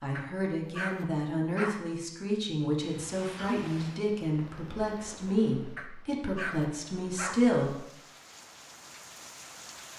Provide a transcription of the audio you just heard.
I heard again that unearthly screeching which had so frightened Dick and perplexed me. It perplexed me still.